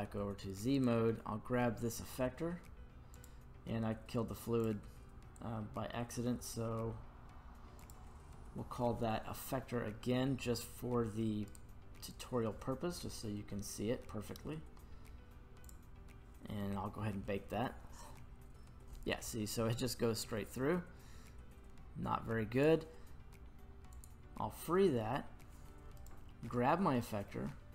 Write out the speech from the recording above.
Back over to Z mode, I'll grab this effector, and I killed the fluid by accident, so we'll call that effector again just for the tutorial purpose, just so you can see it perfectly. And I'll go ahead and bake that. Yeah, see, so it just goes straight through. Not very good. I'll free that, grab my effector,